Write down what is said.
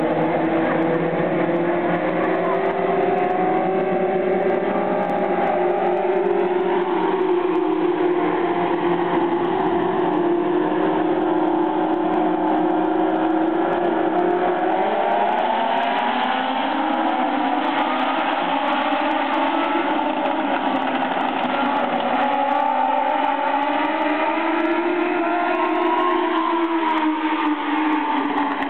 (no speech)